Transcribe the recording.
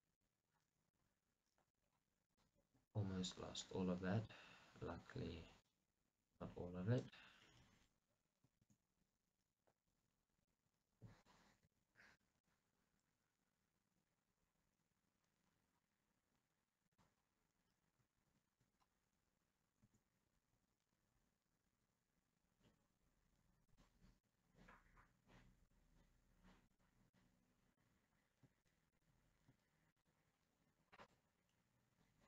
Almost lost all of that. Luckily, not all of it.